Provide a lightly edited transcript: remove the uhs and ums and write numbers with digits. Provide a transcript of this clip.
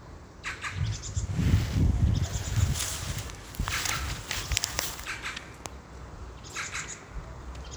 (no speech)